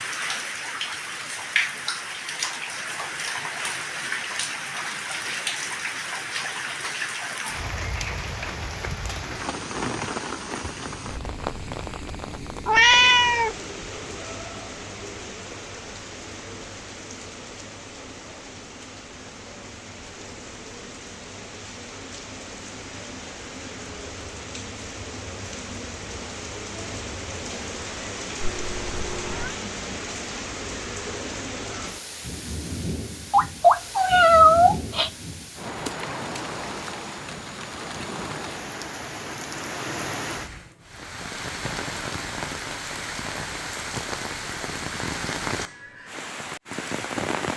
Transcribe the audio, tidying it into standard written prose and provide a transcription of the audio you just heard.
(no speech)